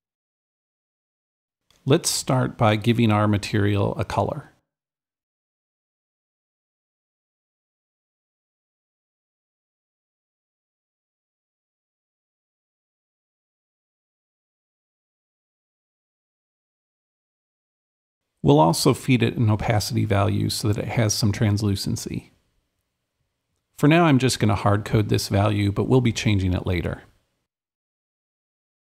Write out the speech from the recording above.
Let's start by giving our material a color. We'll also feed it an opacity value so that it has some translucency. For now, I'm just going to hard code this value, but we'll be changing it later.